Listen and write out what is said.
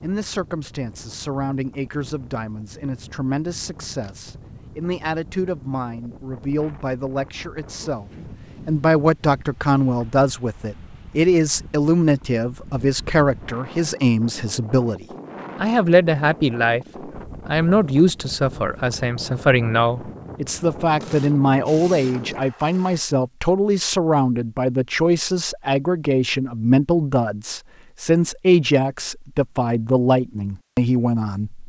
In the circumstances surrounding Acres of Diamonds and its tremendous success, in the attitude of mind revealed by the lecture itself, and by what Dr. Conwell does with it, it is illuminative of his character, his aims, his ability. I have led a happy life. I am not used to suffer as I am suffering now. It's the fact that in my old age I find myself totally surrounded by the choicest aggregation of mental duds since Ajax defied the lightning, he went on.